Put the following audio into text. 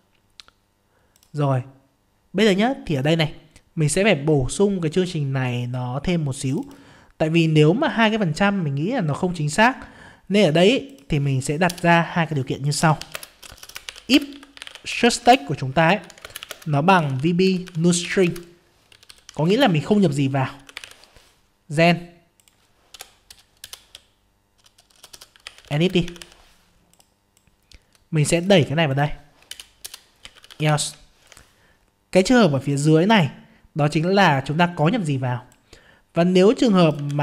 Rồi, bây giờ nhá, thì ở đây này mình sẽ phải bổ sung cái chương trình này nó thêm một xíu. Tại vì nếu mà 2 cái phần trăm mình nghĩ là nó không chính xác, nên ở đây thì mình sẽ đặt ra 2 cái điều kiện như sau. If search text của chúng ta nó bằng VB null string, có nghĩa là mình không nhập gì vào, then edit đi, mình sẽ đẩy cái này vào đây. Else, cái trường hợp ở phía dưới này đó chính là chúng ta có nhập gì vào. Và nếu trường hợp mà